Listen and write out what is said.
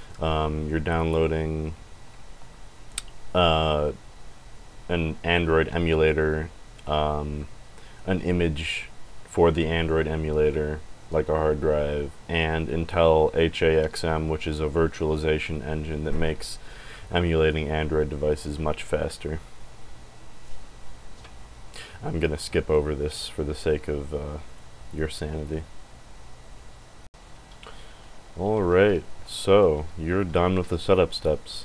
you're downloading an Android emulator, an image for the Android emulator, like a hard drive, and Intel HAXM, which is a virtualization engine that makes emulating Android devices much faster. I'm going to skip over this for the sake of your sanity. Alright, so you're done with the setup steps.